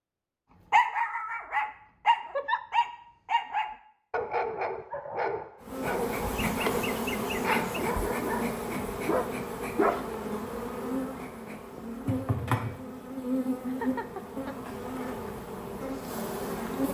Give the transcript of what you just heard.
(no speech)